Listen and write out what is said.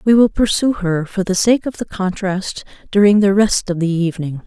We will pursue her for the sake of the contrast during the rest of the evening.